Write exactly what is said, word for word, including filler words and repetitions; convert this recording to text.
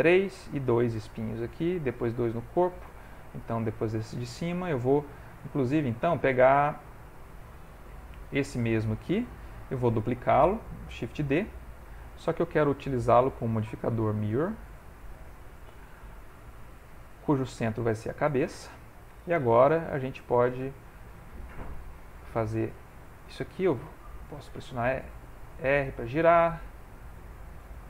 três e dois espinhos aqui, depois dois no corpo. Então, depois desse de cima, eu vou, inclusive, então, pegar esse mesmo aqui, eu vou duplicá-lo, Shift D, só que eu quero utilizá-lo com o modificador Mirror, cujo centro vai ser a cabeça. E agora a gente pode fazer isso aqui, eu posso pressionar R para girar,